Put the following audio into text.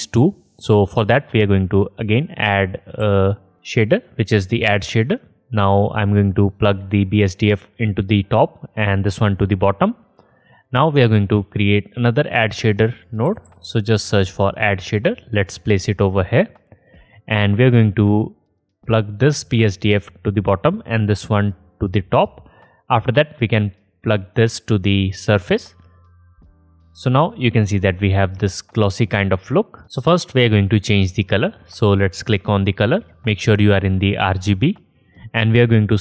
2. So for that we are going to again add a shader, which is the add shader. Now I'm going to plug the BSDF into the top and this one to the bottom. Now we are going to create another add shader node. So just search for add shader. Let's place it over here. And we are going to plug this BSDF to the bottom and this one to the top. After that we can plug this to the surface. So now you can see that we have this glossy kind of look. So first we are going to change the color. So let's click on the color. Make sure you are in the RGB and we are going to